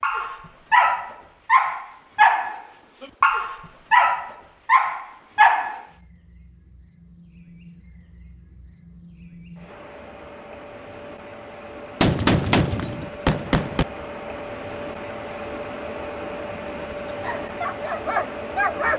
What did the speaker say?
(no speech)